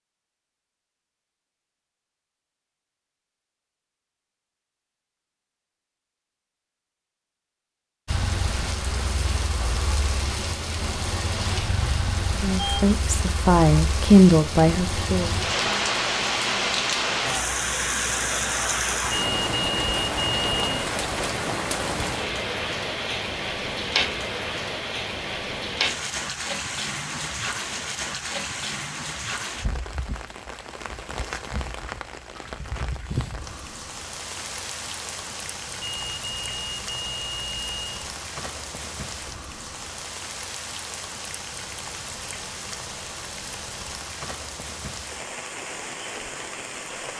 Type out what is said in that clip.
Flakes of fire kindled by her fear.